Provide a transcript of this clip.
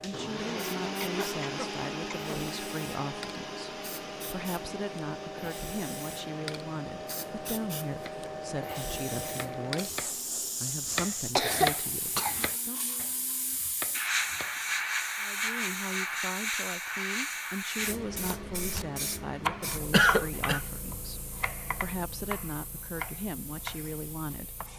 and Judy was not fully satisfied with the boy's free offerings. Perhaps it had not occurred to him what she really wanted. "Sit down here," said Conchita to the boy. "I have something to say to you." And how you cried till I came? And Conchita was not fully satisfied with the boy's free offerings. Perhaps it had not occurred to him what she really wanted.